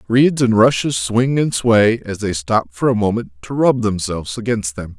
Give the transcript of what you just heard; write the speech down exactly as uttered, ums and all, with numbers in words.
Reeds and rushes swing and sway as they stop for a moment to rub themselves against them.